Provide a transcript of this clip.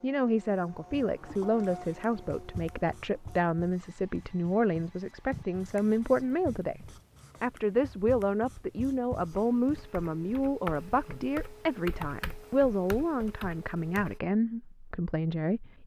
You know, he said Uncle Felix, who loaned us his houseboat to make that trip down the Mississippi to New Orleans, was expecting some important mail today. After this, we'll own up that you know a bull moose from a mule or a buck deer every time. Will's a long time coming out again, complained Jerry.